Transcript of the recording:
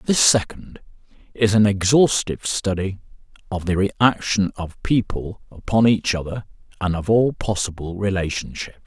This second is an exhaustive study of the reaction of people upon each other and of all possible relationships.